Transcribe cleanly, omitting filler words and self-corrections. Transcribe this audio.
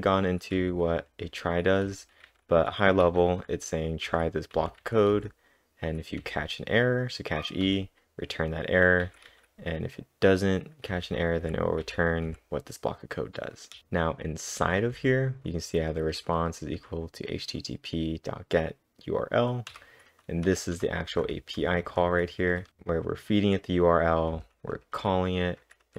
gone into what a try does, but high level it's saying try this block of code, and if you catch an error, so catch E, return that error, and if it doesn't catch an error, then it will return what this block of code does. Now inside of here, you can see I have the response is equal to http.get URL, and this is the actual API call right here, where we're feeding it the URL, we're calling it,